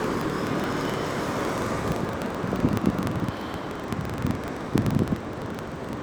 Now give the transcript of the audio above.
(no speech)